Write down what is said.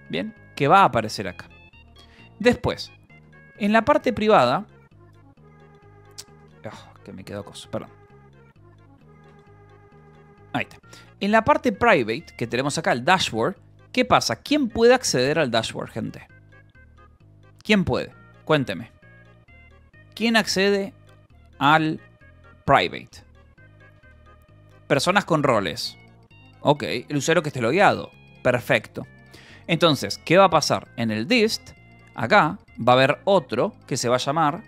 Bien, que va a aparecer acá. Después, en la parte privada... que me quedó cosa, perdón. Ahí está. En la parte private, que tenemos acá, el dashboard, ¿qué pasa? ¿Quién puede acceder al dashboard, gente? ¿Quién puede? Cuénteme. ¿Quién accede al private? Personas con roles. Ok, el usuario que esté logueado. Perfecto. Entonces, ¿qué va a pasar? En el dist, acá, va a haber otro que se va a llamar